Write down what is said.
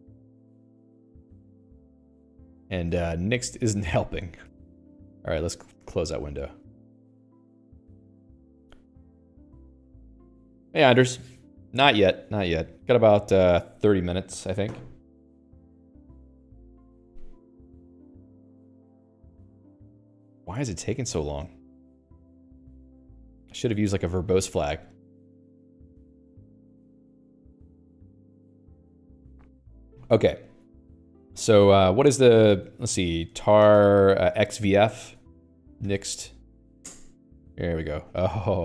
And Nixt isn't helping. All right, let's close that window. Hey, Anders. Not yet, not yet. Got about 30 minutes, I think. Why is it taking so long? I should have used like a verbose flag. Okay. So what is the, let's see, tar XVF Nixt. There we go. Oh.